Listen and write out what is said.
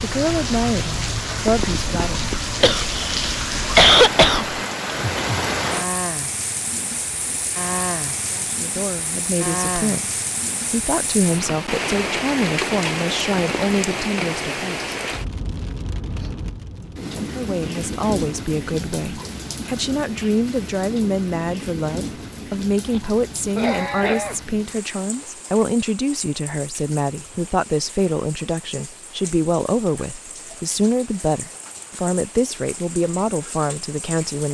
The girl admired him, loved his writing. Theodore had made his appearance. He thought to himself that so charming a form must shine only the tenderest of hopes. And her way must always be a good way. Had she not dreamed of driving men mad for love, of making poets sing and artists paint her charms? I will introduce you to her, said Mattie, who thought this fatal introduction should be well over with. The sooner the better. The farm at this rate will be a model farm to the county when